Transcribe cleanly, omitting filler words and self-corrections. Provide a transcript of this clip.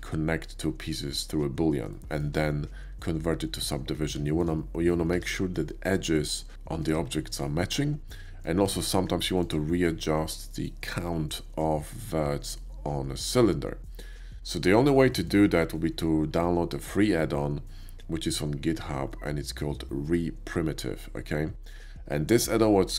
connect two pieces through a boolean and then convert it to subdivision. You wanna make sure that the edges on the objects are matching, and also sometimes you want to readjust the count of verts on a cylinder. So the only way to do that will be to download a free add-on which is on GitHub, and it's called Reprimitive, okay? And this add-on